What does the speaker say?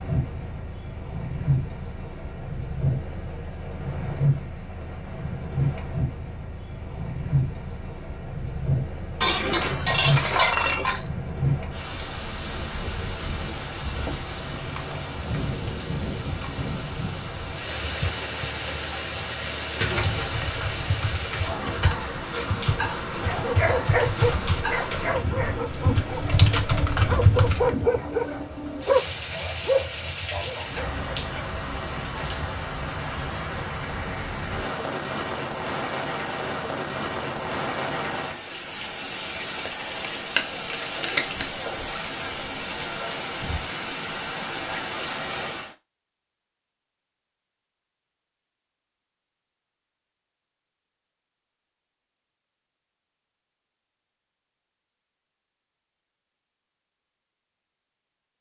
(no speech)